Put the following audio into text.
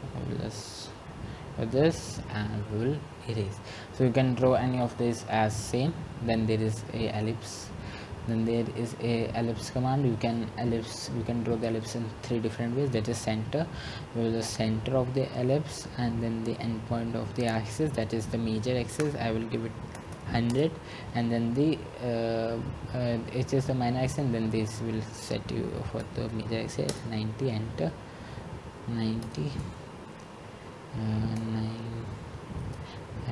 Let's do this and we will erase. So you can draw any of this as same. Then there is a ellipse, then there is a ellipse command. You can draw the ellipse in 3 different ways. That is center, we will the center of the ellipse, and then the endpoint of the axis, that is the major axis. I will give it 100, and then the it is the minor axis, and then this will set you for the major axis 90. Enter 90,